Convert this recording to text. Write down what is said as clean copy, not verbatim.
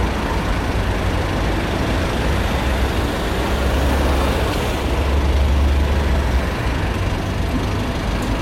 (no speech)